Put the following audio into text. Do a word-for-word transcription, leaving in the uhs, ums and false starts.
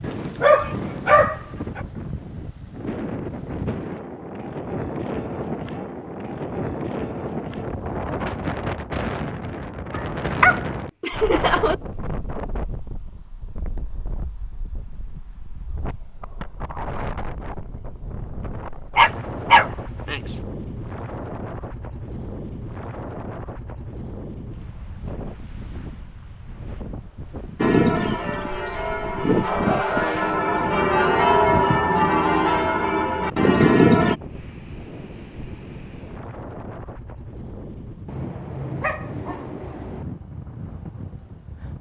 Thanks.